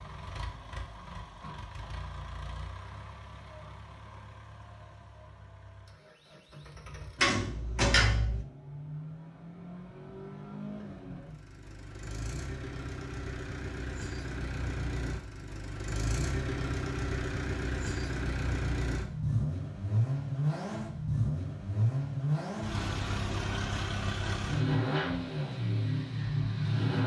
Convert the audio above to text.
(no speech)